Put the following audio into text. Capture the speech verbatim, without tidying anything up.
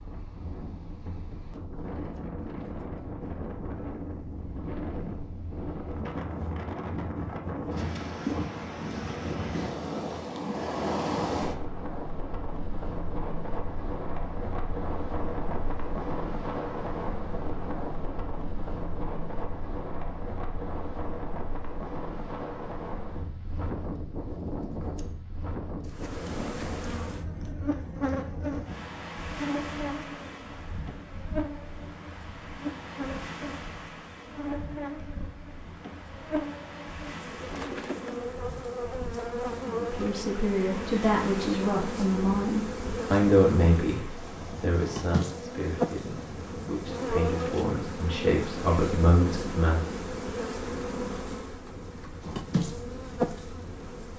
Appears superior to that which is wrought from the mind. I know it may be. There is some spirit hidden, which painted forms and shapes are but modes of matter.